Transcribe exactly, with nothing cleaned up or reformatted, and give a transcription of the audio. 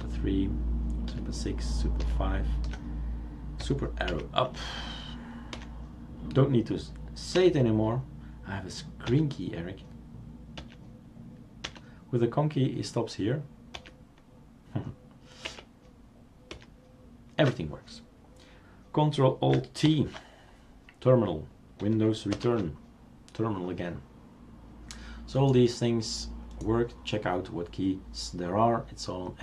Super three, Super six, Super five, Super arrow up. Don't need to say it anymore. I have a screen key, Eric. With the con key, it stops here. Everything works. Control Alt T. Terminal. Windows return. Terminal again. So all these things work. Check out what keys there are. It's all